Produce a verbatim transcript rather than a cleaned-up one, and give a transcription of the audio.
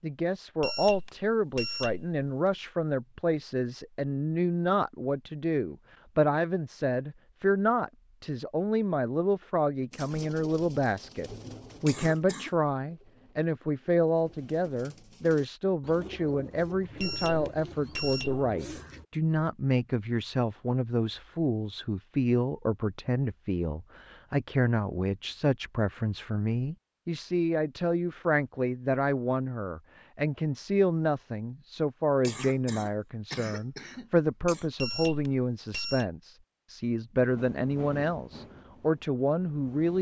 The guests were all terribly frightened and rushed from their places and knew not what to do. But Ivan said, "Fear not, 'tis only my little Froggie coming in her little basket. We can but try, and if we fail altogether, there is still virtue in every futile effort toward the right. Do not make of yourself one of those fools who feel or pretend to feel, I care not which, such preference for me. You see, I tell you frankly that I won her, and conceal nothing, so far as Jane and I are concerned, for the purpose of holding you in suspense. She is better than anyone else, or to one who really